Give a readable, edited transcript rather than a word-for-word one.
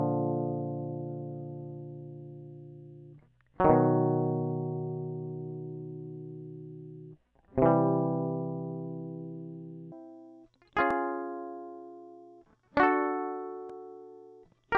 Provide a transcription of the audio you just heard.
(no speech)